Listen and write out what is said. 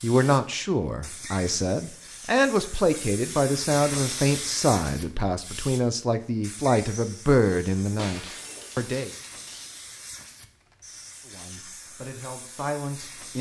"You are not sure," I said, and was placated by the sound of a faint sigh that passed between us like the flight of a bird in the night. For days. But it held silent